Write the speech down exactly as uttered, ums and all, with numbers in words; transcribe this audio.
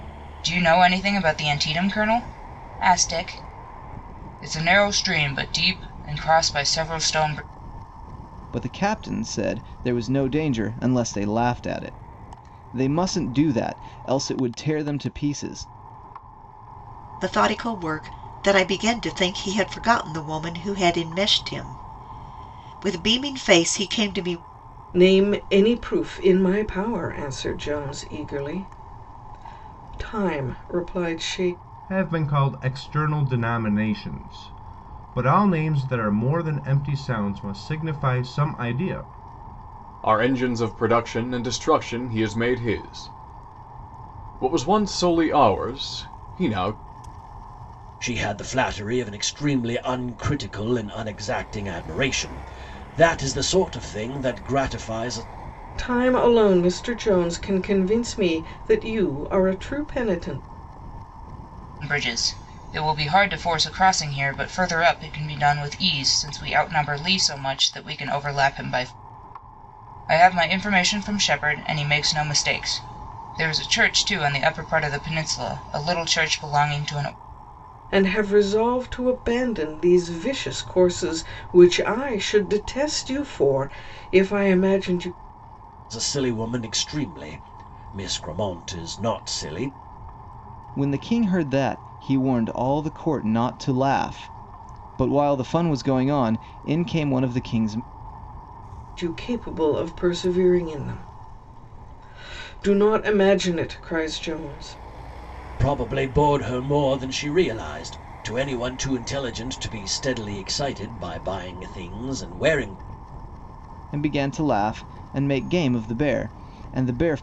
"Do you know anything about the Antietam, Colonel?" asked Dick. "It's a narrow stream, but deep, and crossed by several stone bridges." But the captain said there was no danger unless they laughed at it. They mustn't do that, else it would tear them to pieces. Methodical work that I began to think he had forgotten the woman who had enmeshed him. With a beaming face he came to me. "Name any proof in my power," answered Jones eagerly. "Time," replied she, "have been called external denominations, but all names that are more than empty sounds must signify some idea. Our engines of production and destruction he has made his. What was once solely ours, he now..." She had the flattery of an extremely uncritical and unexacting admiration. That is the sort of thing that gratifies. "Time alone, Mister Jones, can convince me that you are a true penitent." "Bridges. It will be hard to force a crossing here, but further up it can be done with ease, since we outnumber Lee so much that we can overlap him by... I have my information from Shepard, and he makes no mistakes. There is a church, too, on the upper part of the peninsula, a little church belonging to an... and have resolved to abandon these vicious courses, which I should detest you for, if I imagined you..." "A silly woman extremely. Miss Grammont is not silly." When the king heard that, he warned all the court not to laugh. But while the fun was going on, in came one of the king's... "You capable of persevering in them." "Do not imagine it," cries Jones. Probably bored her more than she realized. To anyone too intelligent to be steadily excited by buying things and wearing... and began to laugh and make game of the bear, and the bear